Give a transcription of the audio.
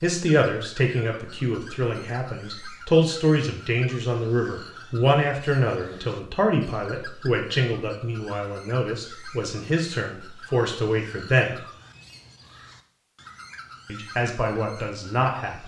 Hiss the others, taking up the cue of thrilling happenings, told stories of dangers on the river, one after another, until the tardy pilot, who had jingled up meanwhile unnoticed, was in his turn forced to wait for them. As by what does not happen.